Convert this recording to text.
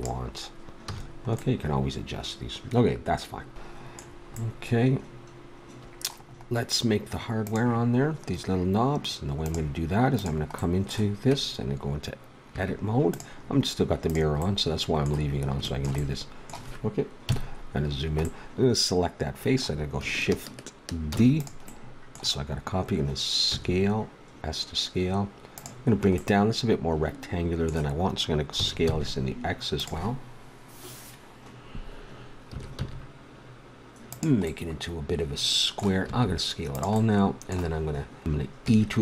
want. Okay, you can always adjust these. Okay, that's fine. Okay, let's make the hardware on there, these little knobs. And the way I'm going to do that is I'm going to come into this and then go into edit mode. I'm still got the mirror on, so that's why I'm leaving it on, so I can do this. Okay, I'm going to zoom in. I'm going to select that face. I'm going to go Shift D. So I got a copy and a scale, S to scale. I'm going to bring it down. It's a bit more rectangular than I want, so I'm going to scale this in the X as well. Make it into a bit of a square. I'm going to scale it all now, and then I'm going to E to